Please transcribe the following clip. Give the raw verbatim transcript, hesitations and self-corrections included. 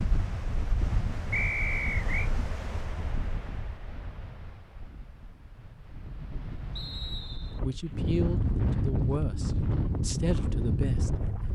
which appealed to the worst instead of to the best.